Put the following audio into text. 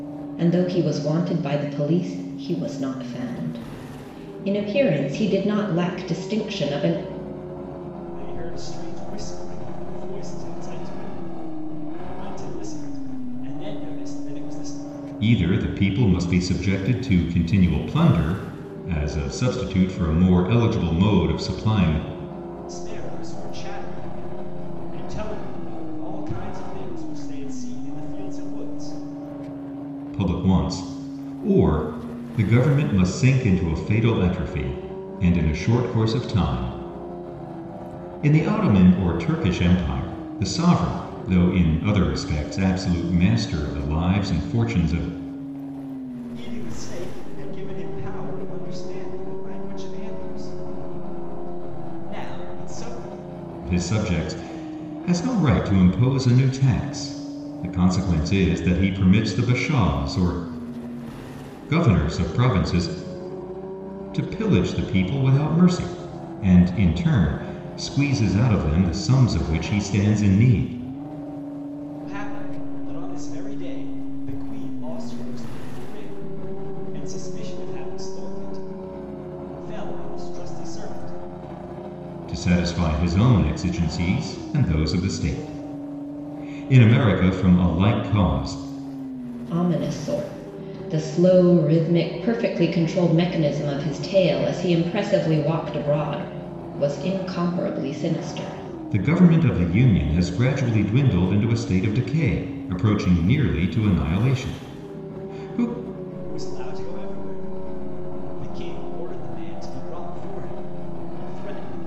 and though he was wanted by the police, he was not found. In appearance, he did not lack distinction of an... I heard a strange whispering of voices outside his window. I went to listen, and then noticed that it was this... Either the people must be subjected to continual plunder, as a substitute for a more eligible mode of supplying. Sparrows were chattering and telling them all kinds of things which they had seen in the fields and woods. Public wants. Or the government must sink into a fatal atrophy, and in a short course of time. In the Ottoman or Turkish Empire, the sovereign, though in other respects absolute master of the lives and fortunes of... Eating the steak had given him power of understanding the language of animals. Now, it's so... His subjects has no right to impose a new tax. The consequence is that he permits the bashaws, or governors of provinces, to pillage the people without mercy, and in turn squeezes out of them the sums of which he stands in need. It happened that on this very day the queen lost her most beautiful ring, and suspicion of having stolen it fell on his trusty servant, to satisfy his own exigencies and those of the state. In America, from a like cause. Ominous sort. The slow, rhythmic, perfectly controlled mechanism of his tail as he impressively walked abroad was incomparably sinister. The government of the Union has gradually dwindled into a state of decay, approaching nearly to annihilation. Who was allowed to go everywhere? The king ordered the man to be brought before him, and threatened